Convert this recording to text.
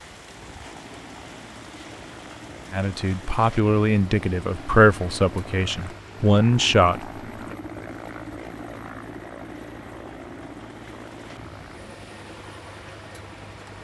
Attitude popularly indicative of prayerful supplication. 1 shot.